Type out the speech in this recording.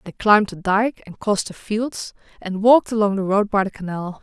They climbed the dike and crossed the fields and walked along the road by the canal.